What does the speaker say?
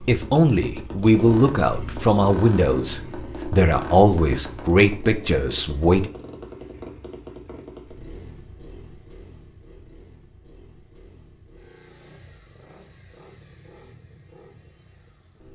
If only we will look out from our windows, there are always great pictures waiting.